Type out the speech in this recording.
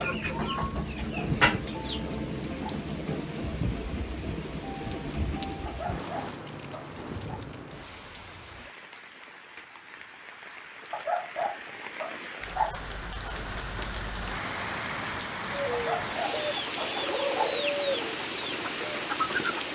(no speech)